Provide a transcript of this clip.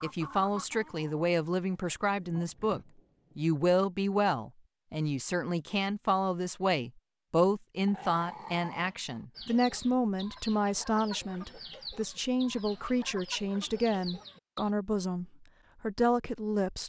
If you follow strictly the way of living prescribed in this book, you will be well, and you certainly can follow this way, both in thought and action. The next moment, to my astonishment, this changeable creature changed again. On her bosom, her delicate lips